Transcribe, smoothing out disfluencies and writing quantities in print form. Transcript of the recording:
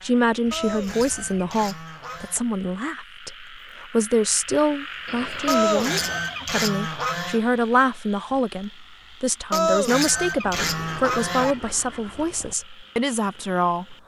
She imagined she heard voices in the hall, that someone laughed. Was there still laughter in the room? Suddenly, she heard a laugh in the hall again. This time there was no mistake about it, for it was followed by several voices. It is, after all,